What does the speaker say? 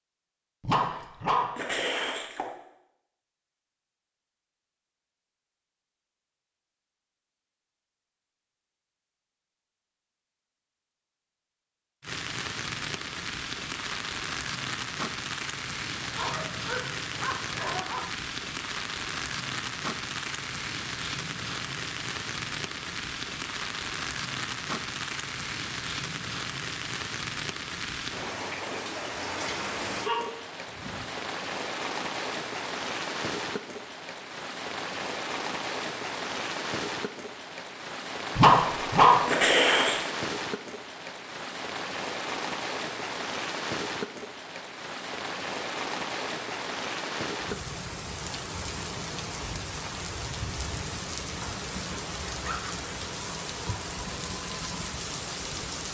(no speech)